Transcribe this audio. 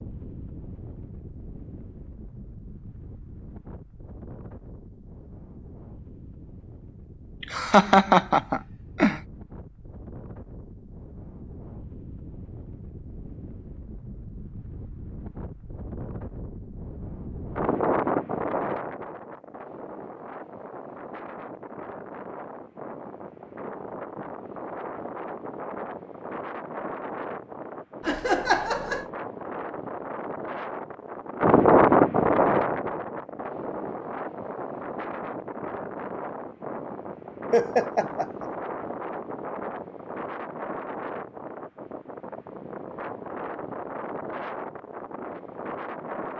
(no speech)